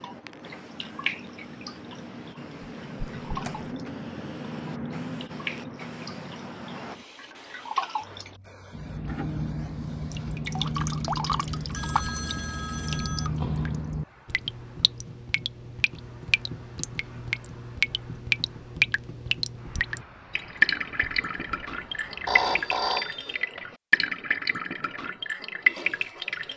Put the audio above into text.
(no speech)